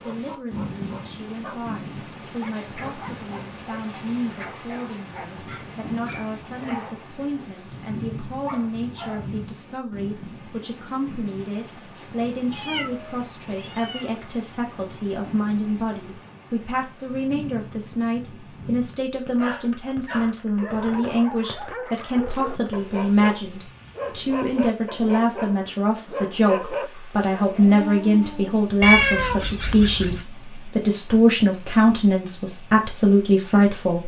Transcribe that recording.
Deliberately as she went by, we might possibly find means of holding her, had not our sudden disappointment, and the appalling nature of the discovery which accompanied it, laid entirely prostrate every active faculty of mind and body. We passed the remainder of this night in a state of the most intense mental and bodily anguish that can possibly be imagined. 2 endeavored to laugh the matter off as a joke, but I hope never again to behold laughter of such a species. The distortion of countenance was absolutely frightful.